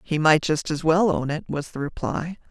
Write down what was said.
He might just as well own it, was the reply.